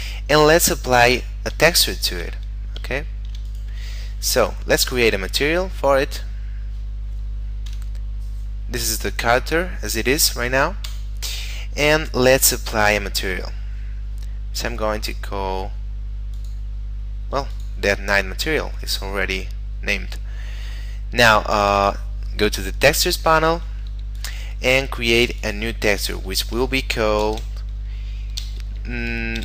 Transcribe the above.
and let's apply a texture to it. Okay, so let's create a material for it. This is the character as it is right now, and let's apply a material. So I'm going to call, well, that night material is already named. Now go to the textures panel and create a new texture which will be called